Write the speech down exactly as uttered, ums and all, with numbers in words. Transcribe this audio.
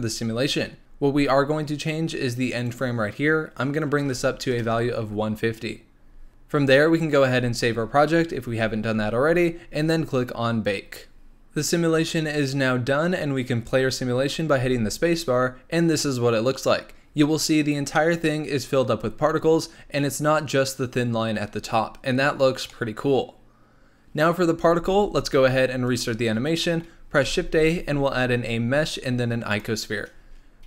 the simulation. What we are going to change is the end frame right here. I'm going to bring this up to a value of one fifty. From there, we can go ahead and save our project if we haven't done that already, and then click on Bake. The simulation is now done, and we can play our simulation by hitting the spacebar, and this is what it looks like. You will see the entire thing is filled up with particles, and it's not just the thin line at the top, and that looks pretty cool. Now for the particle, let's go ahead and restart the animation, press Shift A, and we'll add in a mesh and then an icosphere.